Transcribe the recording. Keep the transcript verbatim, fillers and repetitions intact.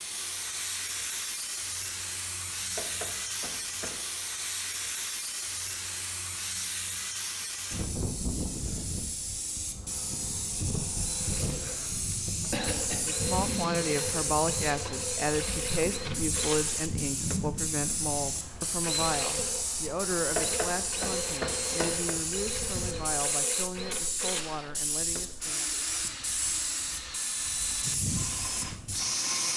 A small quantity of carbolic acid added to paste, mucilage, and ink will prevent mold. From a vial. The odor of its last contents may be removed from a vial by filling it with cold water and letting it stand.